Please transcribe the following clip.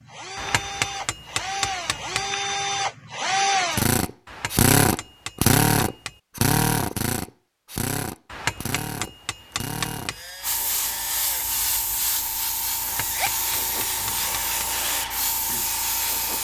(no speech)